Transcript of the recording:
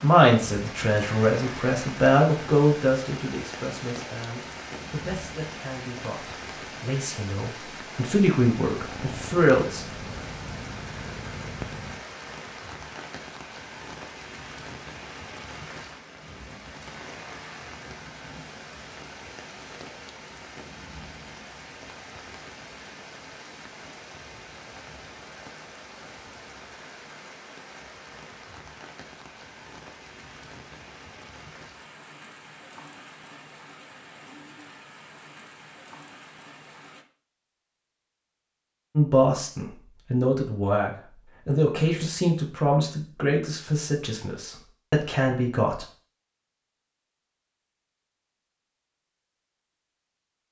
Mine, said the treasurer as he pressed a bag of gold dust into the expressman's hand. The best that can be got. Lace, you know, and filigree work, and frills. Boston, a noted wag, and the occasion seemed to promise the greatest facetiousness that can be got.